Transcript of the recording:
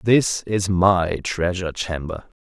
This is my treasure chamber.